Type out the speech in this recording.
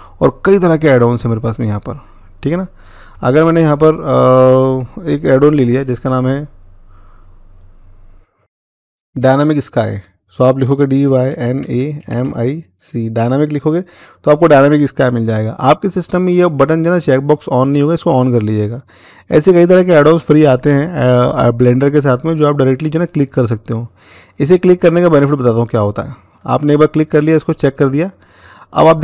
और कई तरह के एड ऑन्स हैं मेरे पास में यहाँ पर, ठीक है ना। अगर मैंने यहाँ पर एक एड ऑन ले लिया जिसका नाम है डायनामिक स्काई, सो आप लिखोगे DYNAMIC, डायनामिक लिखोगे तो आपको डायनामिक स्काई मिल जाएगा। आपके सिस्टम में ये बटन जो है चेक बॉक्स ऑन नहीं होगा, इसको ऑन कर लीजिएगा। ऐसे कई तरह के एड ऑन्स फ्री आते हैं ब्लेंडर के साथ में, जो आप डायरेक्टली जो है क्लिक कर सकते हो। इसे क्लिक करने का बेनिफिट बताता हूँ क्या होता है। आपने एक बार क्लिक कर लिया, इसको चेक कर दिया, अब आप